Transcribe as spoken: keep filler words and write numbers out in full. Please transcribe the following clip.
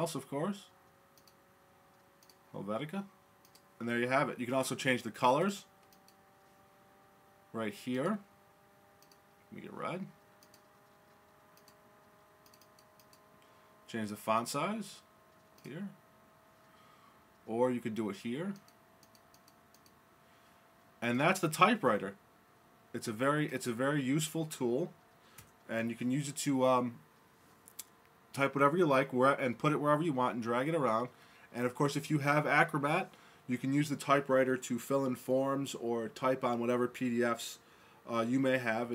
else, of course. Helvetica. And there you have it. You can also change the colors right here. Make it red. Change the font size here. Or you could do it here. And that's the typewriter. It's a very it's a very useful tool, and you can use it to um, type whatever you like where, and put it wherever you want and drag it around. And of course, if you have Acrobat, you can use the typewriter to fill in forms or type on whatever P D Fs uh, you may have.